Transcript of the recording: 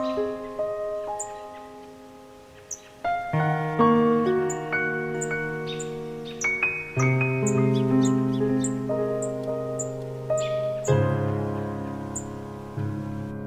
(no speech)